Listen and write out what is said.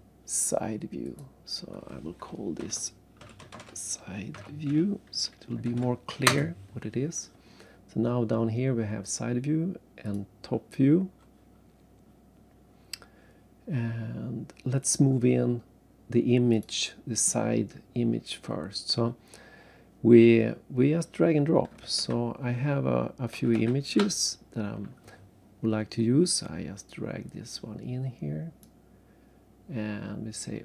side view. So I will call this side view, so it will be more clear what it is. So now down here we have side view and top view. And let's move in the image, the side image first. So we just drag and drop. So I have a few images that I would like to use. I just drag this one in here and we say